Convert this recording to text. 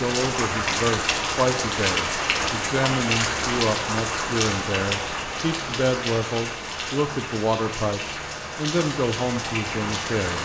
go over his verse twice a day, examining through up nuts here and there, keep the bed level, look at the water pipes, and then go home to his own affairs.